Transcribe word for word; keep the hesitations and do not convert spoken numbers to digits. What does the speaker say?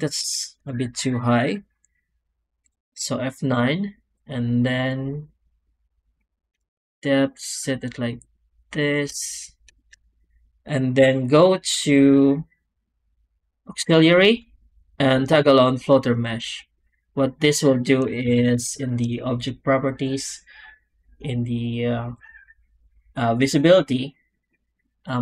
that's a bit too high. So F nine, and then depth, set it like this, and then go to auxiliary and toggle on floater mesh. What this will do is in the object properties, in the uh, uh, visibility,